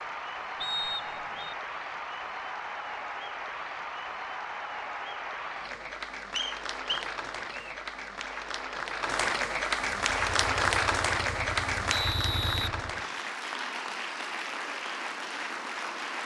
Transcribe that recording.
(no speech)